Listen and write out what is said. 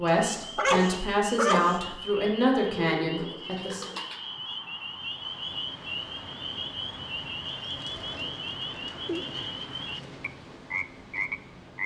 west and passes out through another canyon at the